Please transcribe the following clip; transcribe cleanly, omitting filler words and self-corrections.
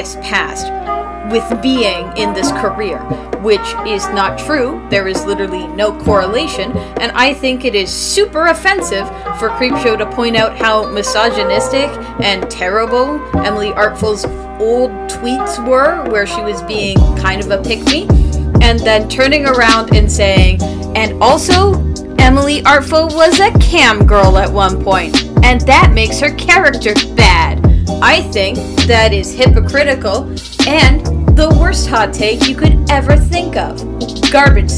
past with being in this career, which is not true. There is literally no correlation, and I think it is super offensive for Creepshow to point out how misogynistic and terrible Emily Artful's old tweets were, where she was being kind of a pick-me, and then turning around and saying, and also, Emily Artful was a cam girl at one point, and that makes her character bad. I think that is hypocritical and the worst hot take you could ever think of. Garbage.